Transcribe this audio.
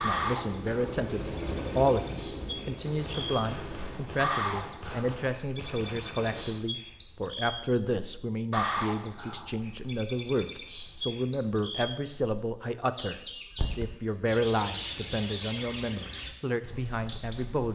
Now listen very attentively, all of you. Continue to plan impressively and addressing the soldiers collectively, for after this we may not be able to exchange another word. So remember every syllable I utter, as if your very lives depended on your memory. Lurks behind every boulder